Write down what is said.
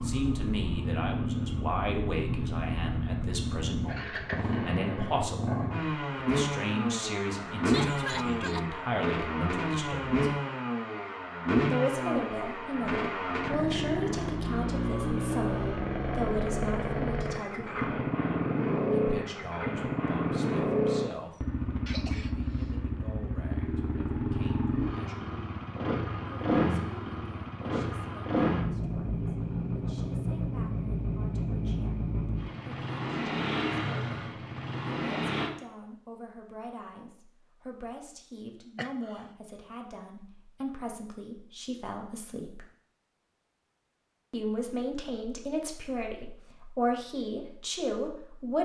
It seemed to me that I was as wide awake as I am at this present moment, and impossible that the strange series of incidents would be due entirely to mental disturbance. There is another. We will surely take account of this in some way, though it is not for me to tell you how. He pitched dollars with Bob Smith himself. Her bright eyes, her breast heaved no more as it had done, and presently she fell asleep. The perfume was maintained in its purity, or he, Chu, would